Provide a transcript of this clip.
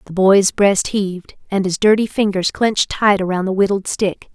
The boy's breast heaved, and his dirty fingers clenched tight around the whittled stick.